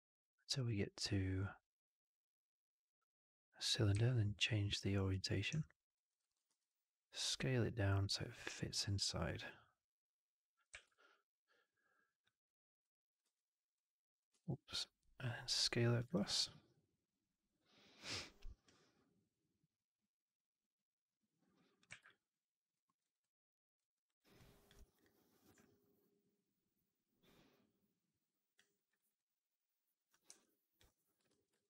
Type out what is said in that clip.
until we get to a cylinder, then change the orientation. Scale it down so it fits inside. Oops, and scale it across.